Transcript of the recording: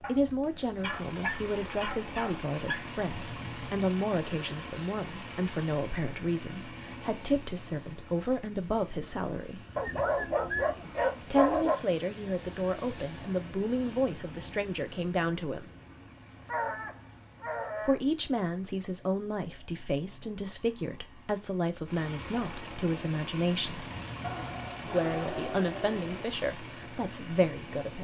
In his more generous moments he would address his bodyguard as friend, and on more occasions than one, and for no apparent reason, had tipped his servant over and above his salary. 10 minutes later he heard the door open, and the booming voice of the stranger came down to him. For each man sees his own life defaced and disfigured, as the life of man is not, to his imagination. Swearing at the unoffending Fisher. That's very good of him.